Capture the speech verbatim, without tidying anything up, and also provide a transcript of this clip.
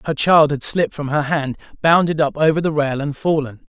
Her child had slipped from her hand, bounded up over the rail and fallen.